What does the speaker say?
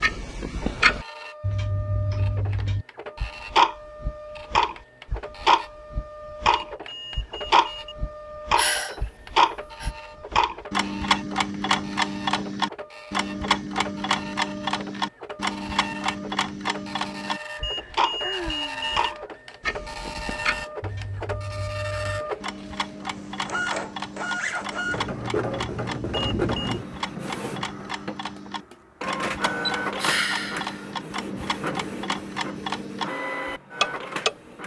(no speech)